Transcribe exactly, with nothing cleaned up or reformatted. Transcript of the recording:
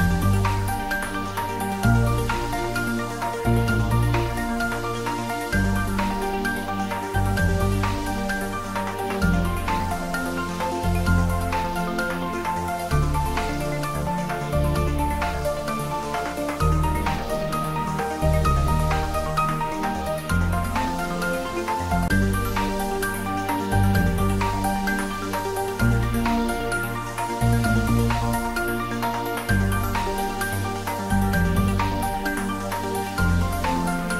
(no speech)